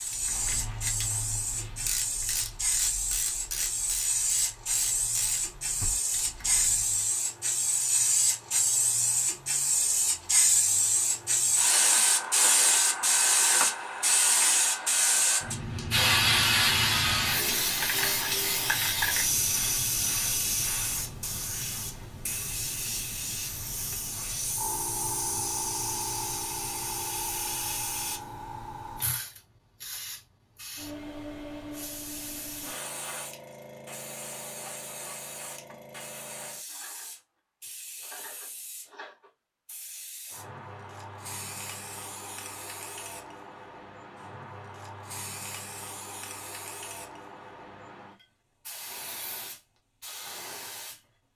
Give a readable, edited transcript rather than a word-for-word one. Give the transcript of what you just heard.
(no speech)